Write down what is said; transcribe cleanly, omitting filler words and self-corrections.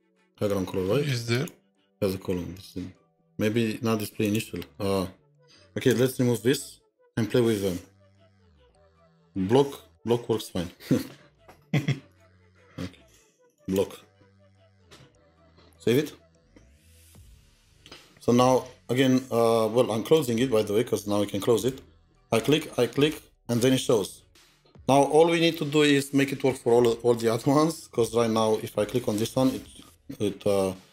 Background color, right? Is there? Has a column. Maybe not display initial. Okay, let's remove this and play with them. Block works fine. Okay. Block. Save it. So now again, well, I'm closing it by the way, because now we can close it. I click, and then it shows. Now all we need to do is make it work for all the other ones, because right now if I click on this one, it